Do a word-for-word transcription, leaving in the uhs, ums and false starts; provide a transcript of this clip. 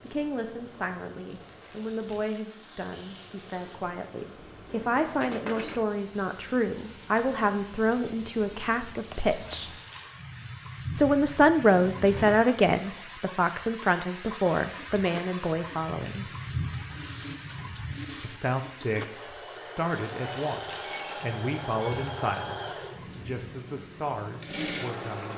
The king listened silently, and when the boy had done, he said quietly, "If I find that your story is not true, I will have you thrown into a cask of pitch." So when the sun rose they set out again, the fox in front as before, the man and boy following. Stout Stick started at once, and we followed in silence, just as the stars were coming